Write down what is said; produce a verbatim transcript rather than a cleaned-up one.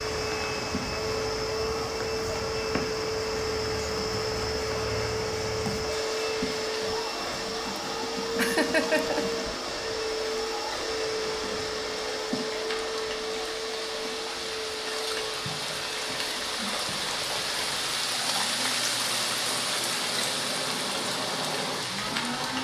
(no speech)